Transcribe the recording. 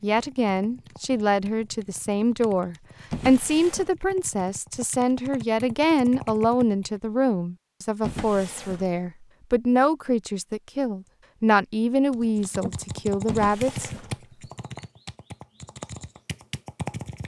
Yet again she led her to the same door, and seemed to the princess to send her yet again alone into the room. Of a forest were there, but no creatures that killed, not even a weasel to kill the rabbits